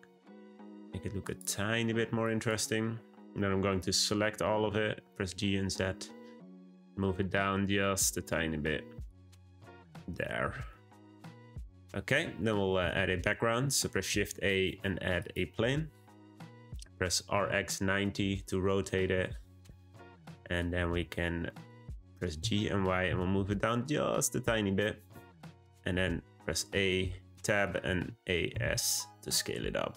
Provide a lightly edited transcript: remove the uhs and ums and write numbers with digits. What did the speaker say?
Make it look a tiny bit more interesting. And then I'm going to select all of it, press G and Z, move it down just a tiny bit. There. Okay, then we'll add a background. So press Shift A and add a plane. Press RX90 to rotate it. And then we can press G and Y and we'll move it down just a tiny bit. And then press A, Tab and AS to scale it up.